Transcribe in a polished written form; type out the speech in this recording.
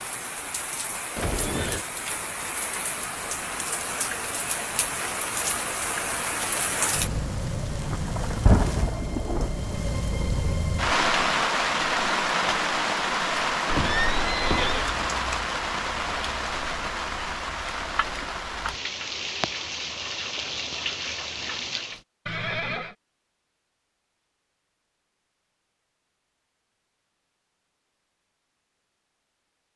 (no speech)